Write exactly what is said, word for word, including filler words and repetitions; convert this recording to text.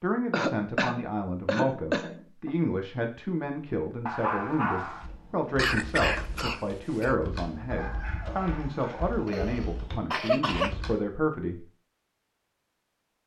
During a descent upon the island of Mocha, the English had two men killed and several wounded, while Drake himself, hit by two arrows on the head, found himself utterly unable to punish the Indians for their perfidy.